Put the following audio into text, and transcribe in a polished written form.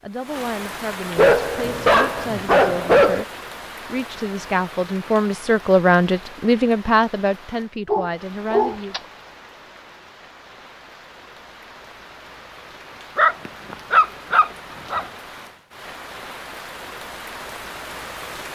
A double line of carbineers, placed on each side of the old worker, reached to the scaffold and formed a circle around it, leaving a path about 10 feet wide, and around the view.